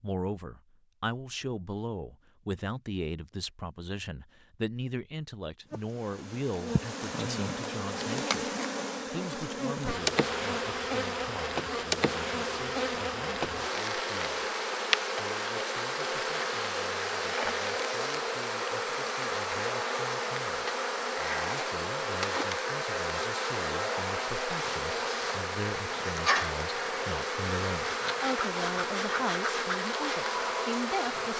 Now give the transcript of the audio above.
Moreover, I will show below, without the aid of this proposition, that neither intellect nor will have pertaining to God's nature, things which are revealed as the full cause or the consist of one part or few. For whatsoever perfection of all that is possessed solely through the efficacy of their eternal power, therefore there is the fruit of all is solely from the perfection of their external cause, not from their own. 奥特wel is the highest and the oldest. In depth, the